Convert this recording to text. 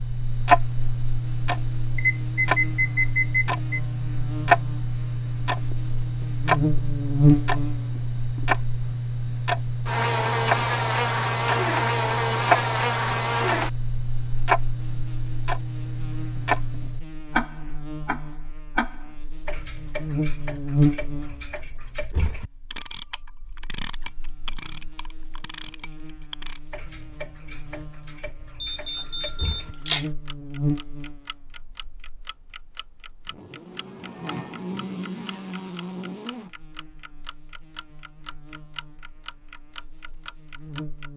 (no speech)